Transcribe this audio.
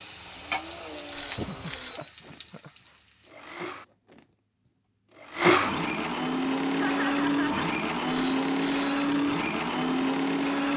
(no speech)